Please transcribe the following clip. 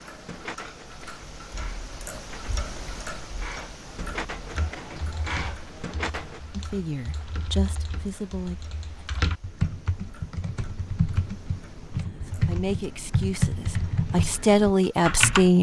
Figure just visible. I make excuses. I steadily abstain.